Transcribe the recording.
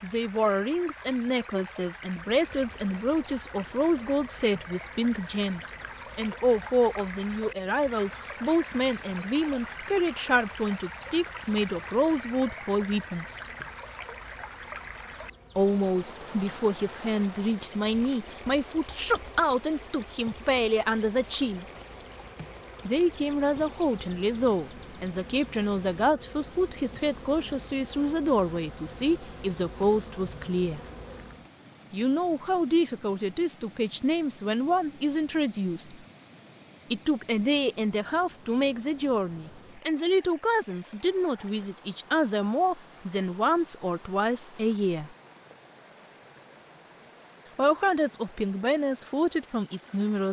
They wore rings and necklaces and bracelets and brooches of rose gold set with pink gems. And all four of the new arrivals, both men and women, carried sharp-pointed sticks made of rosewood for weapons. Almost before his hand reached my knee, my foot shot out and took him fairly under the chin. They came rather haltingly though, and the captain of the guards first put his head cautiously through the doorway to see if the coast was clear. You know how difficult it is to catch names when one is introduced. It took a day and a half to make the journey, and the little cousins did not visit each other more than once or twice a year. While hundreds of pink banners floated from its numerous